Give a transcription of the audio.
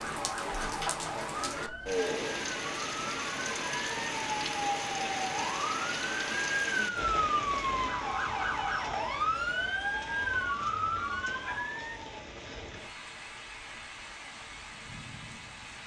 (no speech)